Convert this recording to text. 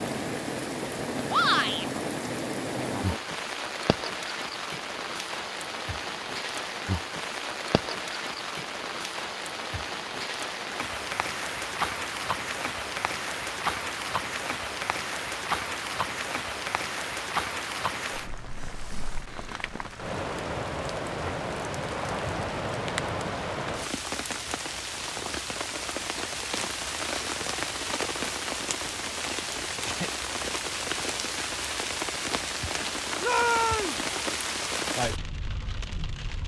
Why?